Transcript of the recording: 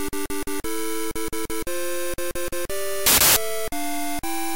(no speech)